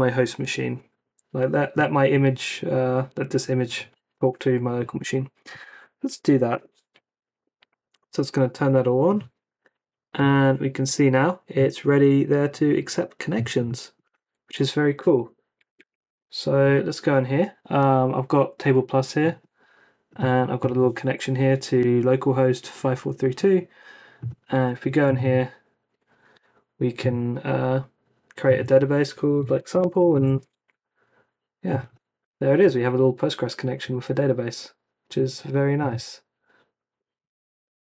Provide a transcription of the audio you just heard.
my host machine. Like let my image, let this image talk to my local machine. Let's do that. So it's going to turn that all on. And we can see now it's ready there to accept connections, which is very cool. So let's go in here. I've got Table Plus here, and I've got a little connection here to localhost 5432. And if we go in here, we can create a database called like sample, and yeah, there it is. We have a little Postgres connection with a database, which is very nice.